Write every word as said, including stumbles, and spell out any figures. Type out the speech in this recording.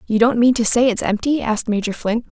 You don't mean to say it's empty? Asked Major Flint.